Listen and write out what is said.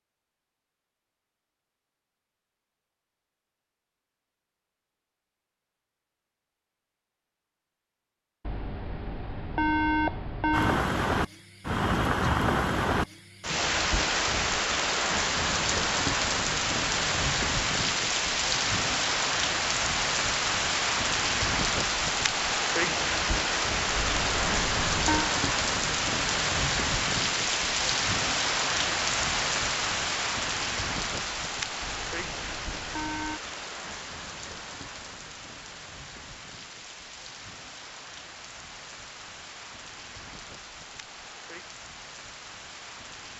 (no speech)